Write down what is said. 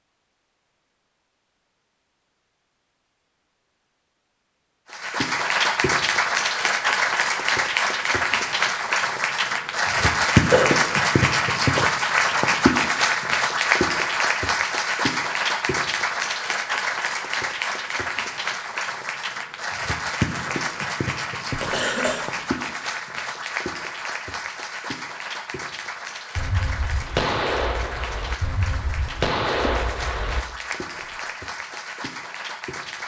(no speech)